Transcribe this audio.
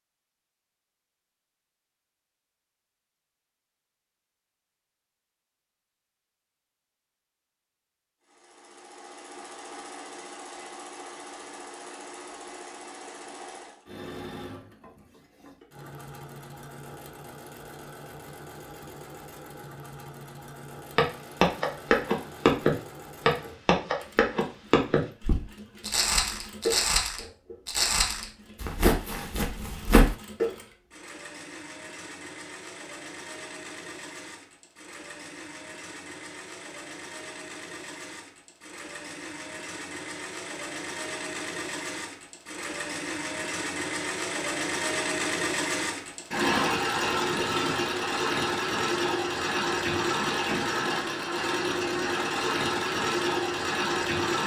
(no speech)